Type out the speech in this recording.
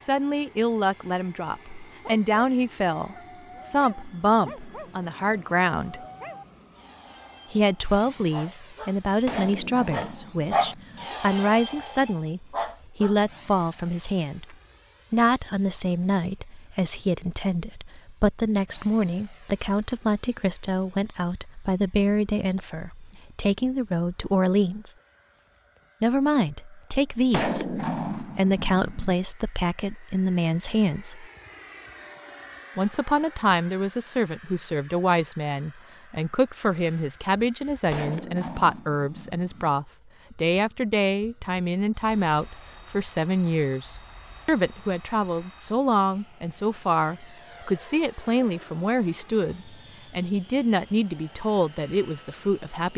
Suddenly, ill luck let him drop, and down he fell, thump, bump, on the hard ground. He had 12 leaves and about as many strawberries, which, on rising suddenly, he let fall from his hand, not on the same night as he had intended, but the next morning the Count of Monte Cristo went out by the Barrière d'Enfer, taking the road to Orleans. "Never mind, take these," and the Count placed the packet in the man's hands. Once upon a time there was a servant who served a wise man, and cooked for him his cabbage and his onions and his pot herbs and his broth, day after day, time in and time out, for 7 years. The servant, who had traveled so long and so far, could see it plainly from where he stood, and he did not need to be told that it was the fruit of happiness.